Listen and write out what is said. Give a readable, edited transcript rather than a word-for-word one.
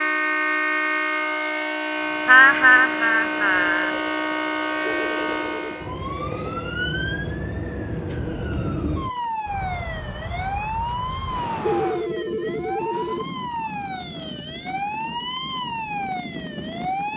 Ha ha ha ha.